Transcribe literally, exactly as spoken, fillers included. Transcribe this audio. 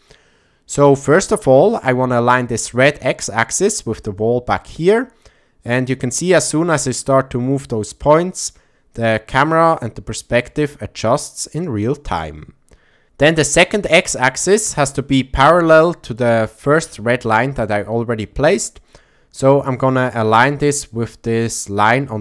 So first of all, I want to align this red x-axis with the wall back here. And you can see as soon as I start to move those points, the camera and the perspective adjusts in real time. Then the second x-axis has to be parallel to the first red line that I already placed. So I'm gonna align this with this line on